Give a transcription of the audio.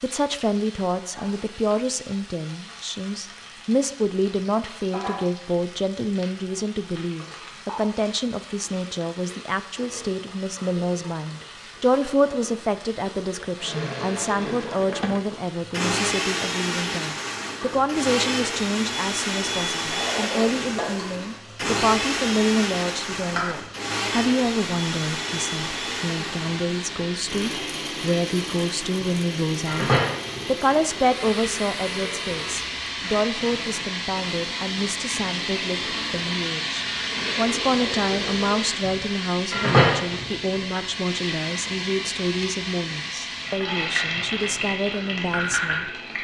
With such friendly thoughts and with the purest intentions, Miss Woodley did not fail to give both gentlemen reason to believe a contention of this nature was the actual state of Miss Milner's mind. Dorriforth was affected at the description, and Sandford urged more than ever the necessity of leaving town. The conversation was changed as soon as possible, and early in the evening, the party from Milner Lodge returned home. "Have you ever wondered," he said, "where Candace goes to? Where he goes to when he goes out?" The colour spread over Sir Edward's face. Dorriforth was confounded, and Mr. Sandford looked enraged. Once upon a time, a mouse dwelt in the house of a merchant who owned much merchandise and read stories of mornings. Variation, she discovered an embarrassment.